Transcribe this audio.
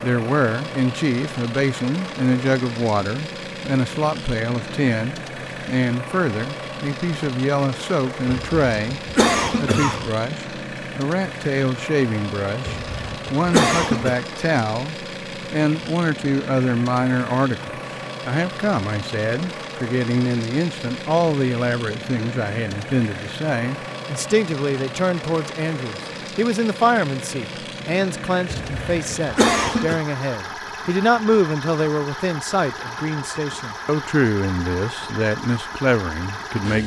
There were, in chief, a basin and a jug of water, and a slop pail of tin, and further, a piece of yellow soap in a tray, a toothbrush, a rat-tailed shaving brush, one huckaback towel, and one or two other minor articles. "I have come," I said, forgetting in the instant all the elaborate things I had intended to say. Instinctively, they turned towards Andrews. He was in the fireman's seat, hands clenched and face set, staring ahead. He did not move until they were within sight of Green Station. So true in this that Miss Clevering could make